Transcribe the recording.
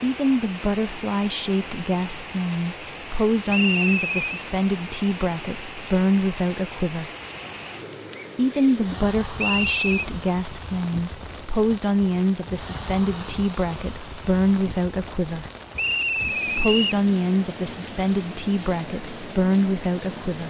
Even the butterfly-shaped gas flames posed on the ends of the suspended T-bracket burned without a quiver. Even the butterfly-shaped gas flames posed on the ends of the suspended T-bracket burned without a quiver. Posed on the ends of the suspended T-bracket burned without a quiver.